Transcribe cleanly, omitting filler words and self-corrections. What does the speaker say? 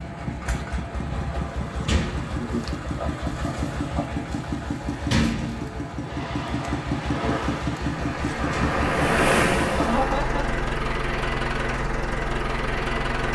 (no speech)